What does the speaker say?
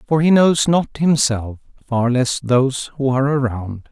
for he knows not himself, far less those who are around.